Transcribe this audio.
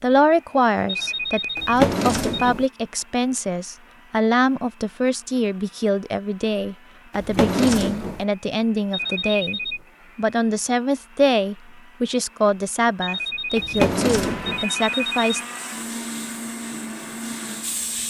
The law requires that out of the public expenses, a lamb of the first year be killed every day, at the beginning and at the ending of the day. But on the seventh day, which is called the Sabbath, they killed 2 and sacrificed